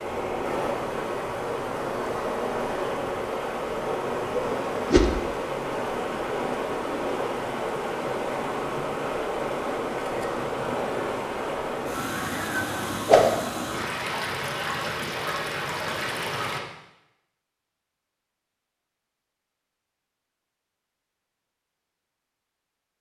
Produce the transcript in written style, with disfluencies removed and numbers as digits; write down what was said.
(no speech)